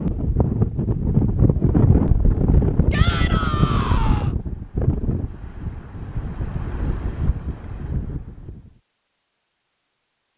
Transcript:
(no speech)